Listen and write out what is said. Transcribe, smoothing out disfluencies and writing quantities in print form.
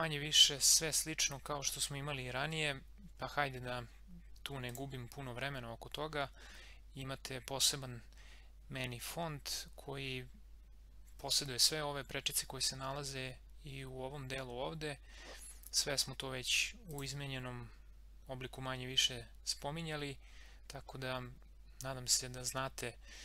manje više sve slično kao što smo imali i ranije, pa hajde da tu ne gubim puno vremena oko toga. Imate poseban meni font koji posjeduje sve ove prečice koje se nalaze i u ovom delu ovde. Sve smo to već u izmenjenom obliku manje više spominjali, tako da nadam se da znate